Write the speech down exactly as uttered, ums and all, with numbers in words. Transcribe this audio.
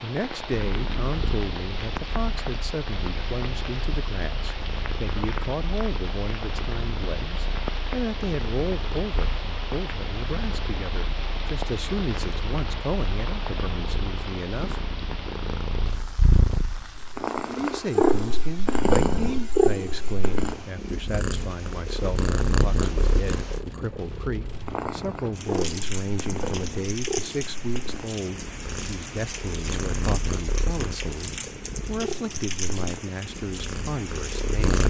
Next day Tom told me that the fox had suddenly plunged into the grass, that he had caught hold of one of its hind legs, and that they had rolled over and over in the grass together, just as soon as it's once going it ought to burn smoothly enough. "What do you say, Coonskin? Lightning?" I exclaimed, after satisfying myself on the fox's head in Cripple Creek. Several boys, ranging from a day to six weeks old, whose destinies were thought to be promising, were afflicted with my master's ponderous name.